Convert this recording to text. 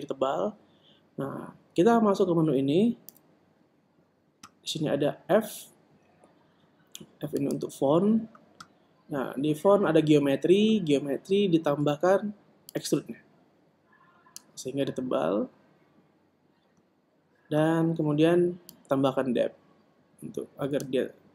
tebal. Nah, kita masuk ke menu ini. Di sini ada F ini untuk font. Nah, di font ada geometri ditambahkan extrude-nya sehingga ditebal, dan kemudian tambahkan depth agar dia